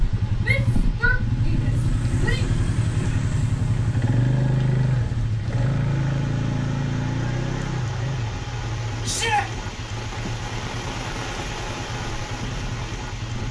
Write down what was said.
Mr. Enos, please. Shit!